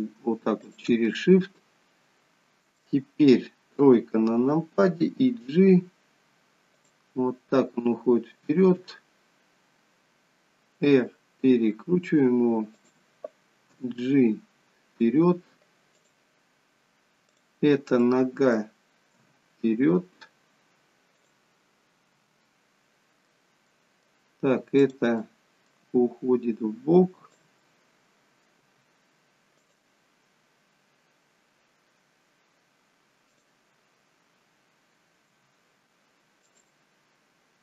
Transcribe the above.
вот так вот через Shift. Теперь тройка на нампаде и G. Вот так он уходит вперед. R перекручиваем его. G вперед. Это нога вперед. Так, это уходит в бок.